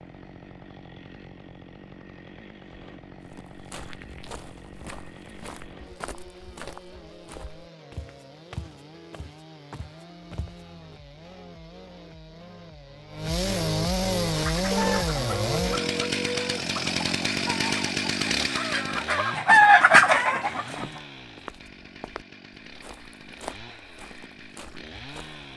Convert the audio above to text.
(no speech)